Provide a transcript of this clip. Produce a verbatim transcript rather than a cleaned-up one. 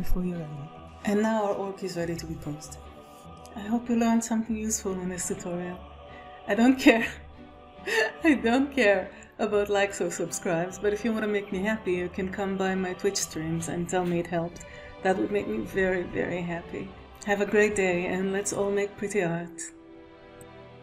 for you. And now our orc is ready to be posed. I hope you learned something useful in this tutorial. I don't care. I don't care about likes or subscribes, but if you want to make me happy, you can come by my Twitch streams and tell me it helped. That would make me very, very happy. Have a great day, and let's all make pretty art.